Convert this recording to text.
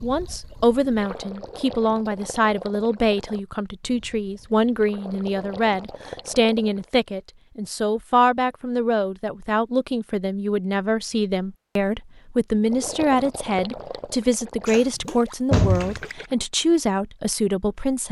Once over the mountain, keep along by the side of a little bay till you come to 2 trees, one green and the other red, standing in a thicket, and so far back from the road that without looking for them you would never see them. With the minister at its head, to visit the greatest courts in the world, and to choose out a suitable princess.